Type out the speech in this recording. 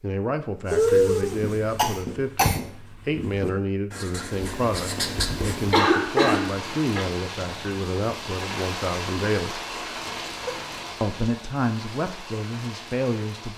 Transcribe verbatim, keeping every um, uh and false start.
in a rifle factory with a daily output of fifty. Eight men are needed for the same product, and it can be supplied by three men in a factory with an output of one thousand daily. Often at times wept over his failures to